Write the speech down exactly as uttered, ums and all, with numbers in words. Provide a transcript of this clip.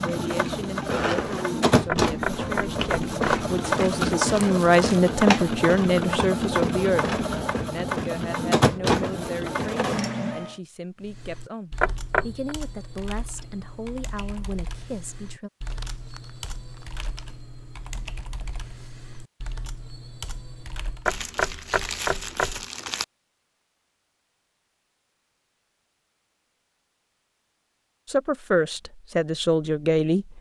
Radiation in the atmosphere is checked, which causes a sudden rise in the temperature near the surface of the Earth. Netike had had no military training, and she simply kept on. Beginning with that blessed and holy hour when a kiss betrayed. Supper first, said the soldier gaily.